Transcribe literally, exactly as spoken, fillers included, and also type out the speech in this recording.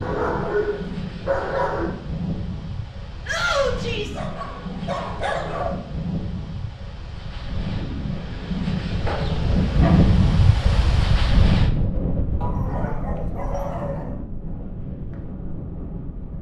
Oh, jeez!